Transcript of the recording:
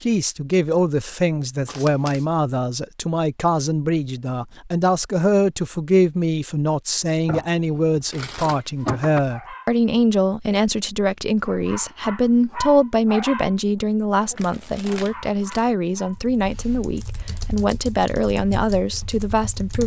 Please to give all the things that were my mother's to my cousin Brigida, and ask her to forgive me for not saying any words of parting to her. Guardian Angel, in answer to direct inquiries, had been told by Major Benji during the last month that he worked at his diaries on 3 nights in the week and went to bed early on the others, to the vast improvement